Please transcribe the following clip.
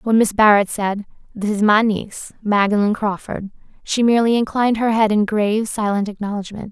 When Miss Barrett said, "This is my niece, Magdalene Crawford," she merely inclined her head in grave, silent acknowledgment.